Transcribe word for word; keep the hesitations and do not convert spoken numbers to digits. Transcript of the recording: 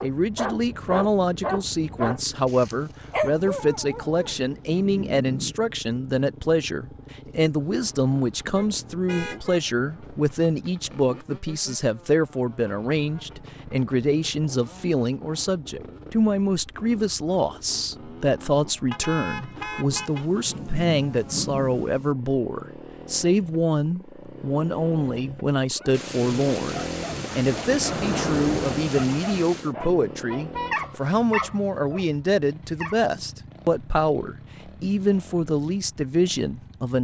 A rigidly chronological sequence, however, rather fits a collection aiming at instruction than at pleasure, and the wisdom which comes through pleasure within each book. The pieces have therefore been arranged in gradations of feeling or subject. To my most grievous loss, that thought's return was the worst pang that sorrow ever bore, save one, one only, when I stood forlorn. And if this be true of even mediocre poetry, for how much more are we indebted to the best? What power, even for the least division of an